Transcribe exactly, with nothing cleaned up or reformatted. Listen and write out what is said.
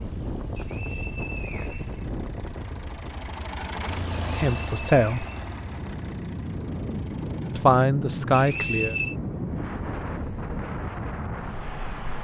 Hemp for sale. Find the sky clear.